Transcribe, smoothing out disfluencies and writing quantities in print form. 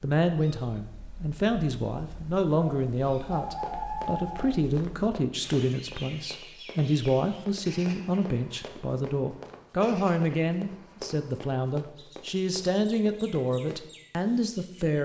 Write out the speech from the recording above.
The man went home, and found his wife no longer in the old hut, but a pretty little cottage stood in its place, and his wife was sitting on a bench by the door. "Go home again," said the Flounder. "She is standing at the door of it, and is the fairer